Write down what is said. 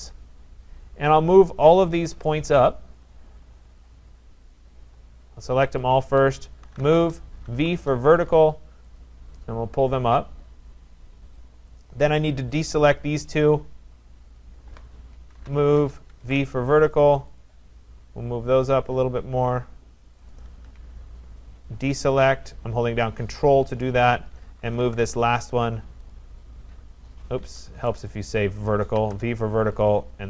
And I'll move all of these points up. I'll select them all first, move, V for vertical, and we'll pull them up. Then I need to deselect these two, move, V for vertical. We'll move those up a little bit more. Deselect, I'm holding down Control to do that, and move this last one. Oops, helps if you say vertical, V for vertical, and